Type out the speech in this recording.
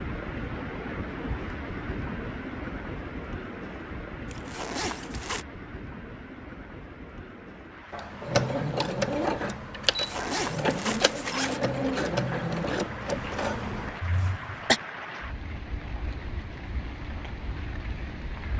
(no speech)